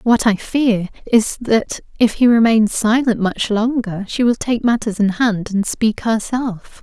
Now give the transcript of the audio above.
What I fear is that if he remains silent much longer, she will take matters in hand and speak herself.